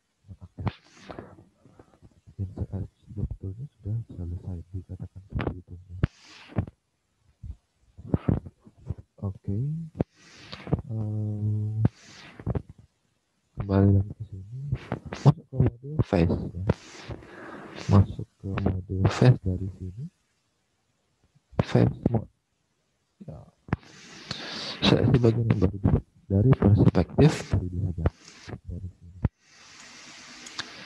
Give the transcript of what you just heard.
Dan sebetulnya sudah selesai dikatakan seperti itu. Oke. Kembali lagi ke sini, masuk ke modul phase ya. Masuk ke modul phase dari sini, phase mode ya. Seleksi bagian yang baru dari perspektif dari diagram dari sini.